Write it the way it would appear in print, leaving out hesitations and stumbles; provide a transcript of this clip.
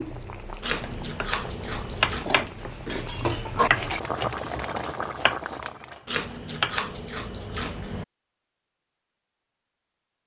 (no speech)